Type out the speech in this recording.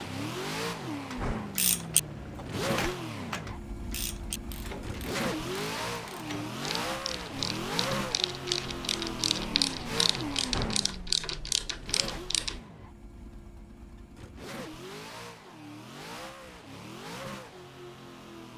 (no speech)